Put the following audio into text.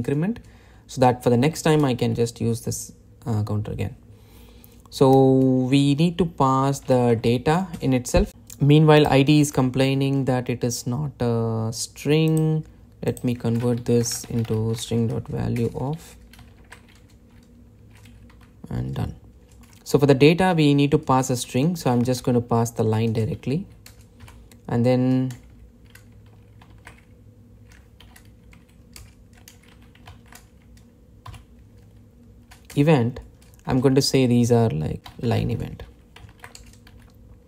increment, so that for the next time I can just use this counter again. So we need to pass the data in itself. Meanwhile, ID is complaining that it is not a string. Let me convert this into string.value of, and done. So for the data, we need to pass a string. So I'm just going to pass the line directly, and then event, I'm going to say these are like line event.